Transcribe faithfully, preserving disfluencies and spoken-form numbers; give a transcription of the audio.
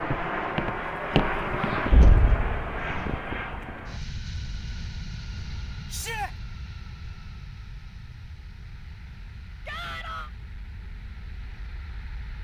(no speech)